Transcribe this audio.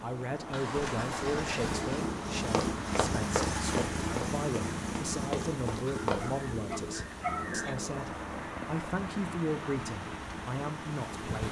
I read over again all of Shakespeare, Shelley, Spenser, Swift and Byron, besides a number of more modern writers. Next I said, I thank you for your greeting. I am not playing.